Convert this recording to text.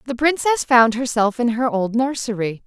The princess found herself in her old nursery.